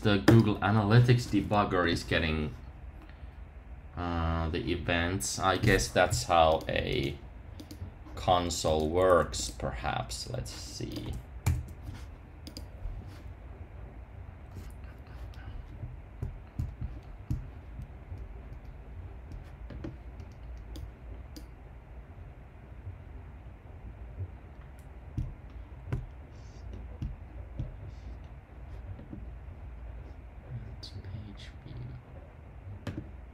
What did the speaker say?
the Google Analytics debugger is getting the events. I guess that's how a console works, perhaps. Let's see.